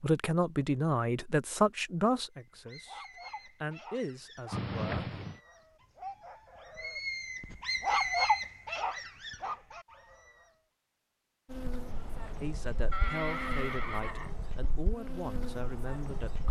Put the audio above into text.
but it cannot be denied that such does exist, and is, as it were, he said that hell faded light, and all at once I remembered that